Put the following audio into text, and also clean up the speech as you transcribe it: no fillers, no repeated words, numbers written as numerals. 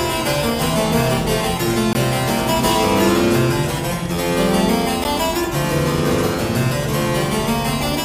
(no speech)